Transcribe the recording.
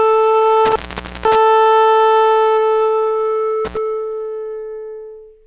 (no speech)